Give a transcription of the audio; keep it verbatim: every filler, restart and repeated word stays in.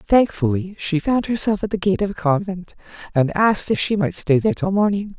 Thankfully, she found herself at the gate of a convent and asked if she might stay there till morning.